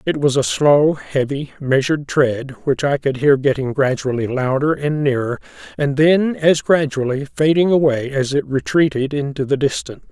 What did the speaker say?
It was a slow, heavy, measured tread, which I could hear getting gradually louder and nearer, and then as gradually fading away as it retreated into the distance.